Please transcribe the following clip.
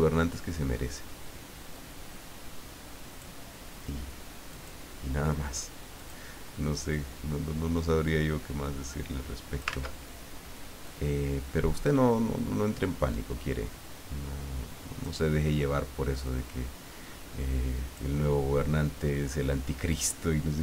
gobernantes que se merece. Y nada más. No sé, no sabría yo qué más decirle al respecto. Pero usted no entre en pánico, no se deje llevar por eso de que el nuevo gobernante es el anticristo y no sé